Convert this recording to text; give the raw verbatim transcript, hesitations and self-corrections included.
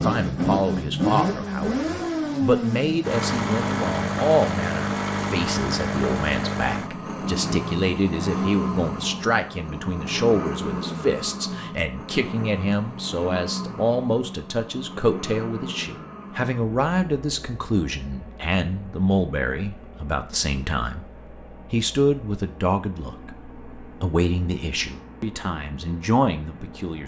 time and follow his father, however, but made, as he went along, all manner of faces at the old man's back, gesticulated as if he were going to strike him between the shoulders with his fists, and kicking at him so as almost to touch his coat-tail with his shoe. Having arrived at this conclusion, and the mulberry about the same time, he stood with a dogged look, awaiting the issue, three times enjoying the peculiar